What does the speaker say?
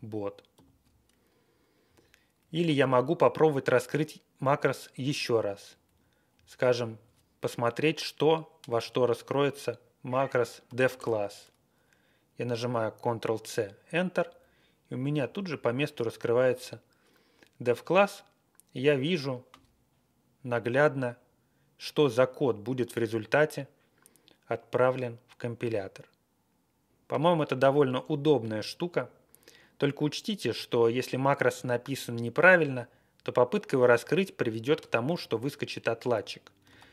бот. Или я могу попробовать раскрыть макрос еще раз. Скажем, посмотреть, во что раскроется макрос DevClass. Я нажимаю Ctrl-C, Enter, и у меня тут же по месту раскрывается DevClass. И я вижу наглядно, что за код будет в результате отправлен в компилятор. По-моему, это довольно удобная штука. Только учтите, что если макрос написан неправильно, то попытка его раскрыть приведет к тому, что выскочит отладчик.